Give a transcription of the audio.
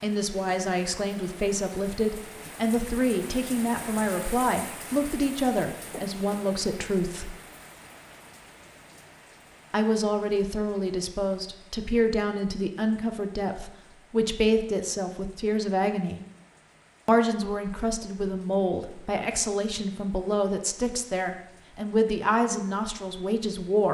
In this wise I exclaimed with face uplifted, and the three, taking that for my reply, looked at each other as one looks at truth. I was already thoroughly disposed to peer down into the uncovered depth which bathed itself with tears of agony. Margins were encrusted with a mold by exhalation from below that sticks there, and with the eyes and nostrils wages war.